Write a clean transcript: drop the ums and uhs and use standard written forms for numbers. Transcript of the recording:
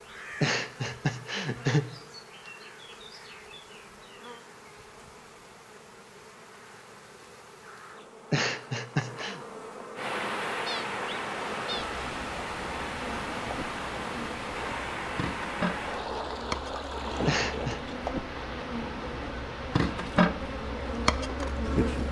(no speech)